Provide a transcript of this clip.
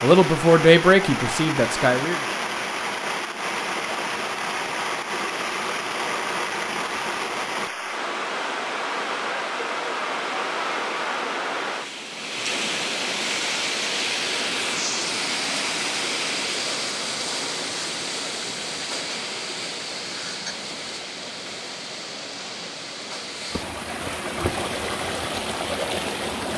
A little before daybreak, he perceived that sky reared.